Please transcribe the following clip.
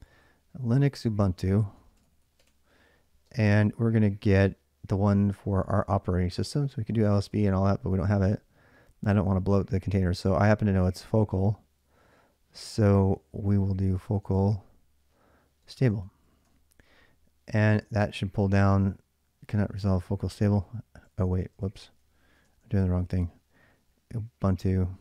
Linux Ubuntu, and we're going to get the one for our operating system. So we can do LSB and all that, but we don't have it. I don't want to bloat the container, so I happen to know it's focal. So we will do focal stable. And that should pull down, cannot resolve focal stable. Oh wait, whoops. I'm doing the wrong thing. Ubuntu